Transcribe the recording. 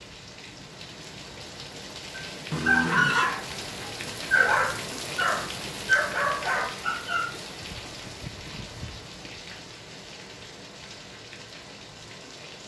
(no speech)